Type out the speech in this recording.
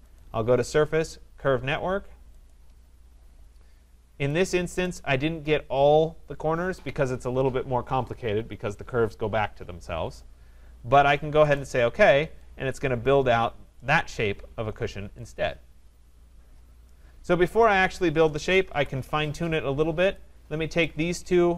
I'll go to Surface, Curve Network. In this instance, I didn't get all the corners because it's a little bit more complicated because the curves go back to themselves. But I can go ahead and say OK, and it's going to build out that shape of a cushion instead. So before I actually build the shape, I can fine-tune it a little bit. Let me take these two